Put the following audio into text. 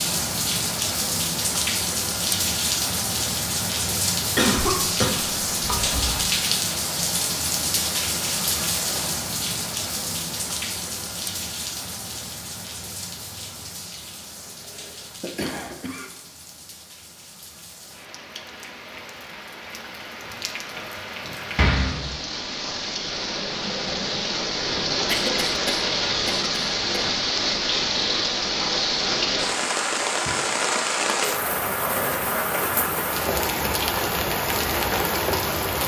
(no speech)